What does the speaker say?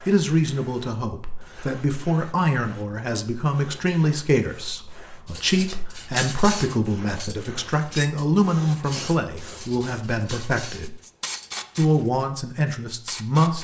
It is reasonable to hope that before iron ore has become extremely scarce, a cheap and practicable method of extracting aluminum from clay will have been perfected. Dual wants and interests must